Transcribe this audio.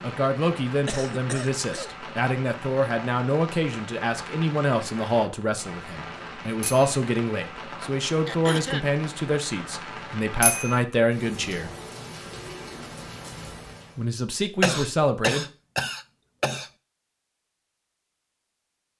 Utgard Loki then told them to desist, adding that Thor had now no occasion to ask anyone else in the hall to wrestle with him, and it was also getting late, so he showed Thor and his companions to their seats, and they passed the night there in good cheer. When his obsequies were celebrated,